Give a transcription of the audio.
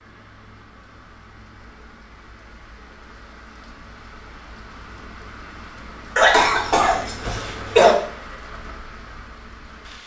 (no speech)